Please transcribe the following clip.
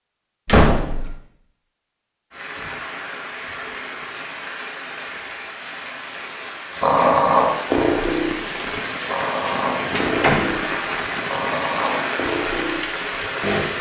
(no speech)